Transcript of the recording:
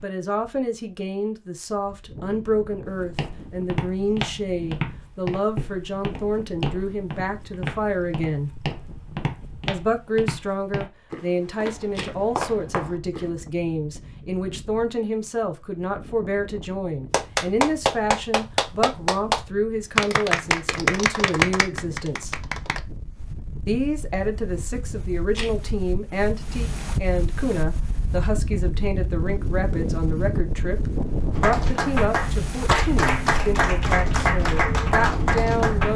But as often as he gained the soft, unbroken earth and the green shade, the love for John Thornton drew him back to the fire again. As Buck grew stronger, they enticed him into all sorts of ridiculous games, in which Thornton himself could not forbear to join, and in this fashion Buck romped through his convalescence and into a new existence. These, added to the 6 of the original team, Antique and Kuna, the Huskies obtained at the Rink Rapids on the record trip, brought the team up to 14 into the top down